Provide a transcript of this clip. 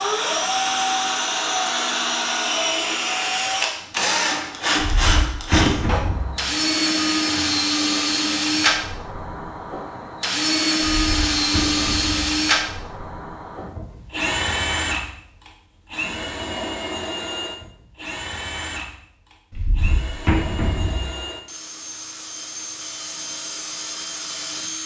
(no speech)